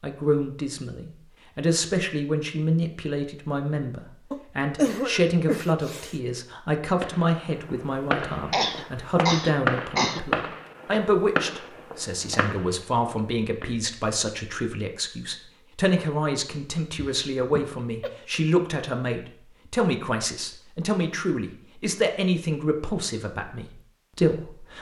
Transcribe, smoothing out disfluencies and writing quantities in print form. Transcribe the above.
I groaned dismally, and especially when she manipulated my member, and, shedding a flood of tears, I covered my head with my right arm and huddled down upon the pillow. "I am bewitched." Circe's anger was far from being appeased by such a trivial excuse. Turning her eyes contemptuously away from me, she looked at her maid. "Tell me, Chrysis, and tell me truly, is there anything repulsive about me?" Still,